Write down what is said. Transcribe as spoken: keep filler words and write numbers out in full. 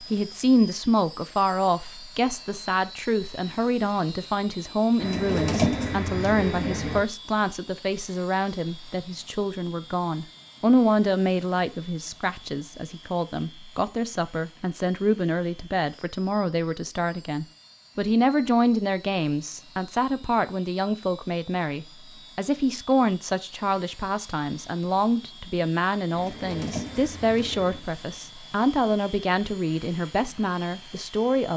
He had seen the smoke afar off, guessed the sad truth, and hurried on, to find his home in ruins, and to learn by his first glance at the faces around him that his children were gone. Onawandah made light of his "scratches," as he called them, got their supper, and sent Reuben early to bed, for tomorrow they were to start again. But he never joined in their games, and sat apart when the young folk made merry, as if he scorned such childish pastimes, and longed to be a man in all things. This very short preface, Aunt Eleanor began to read in her best manner the story of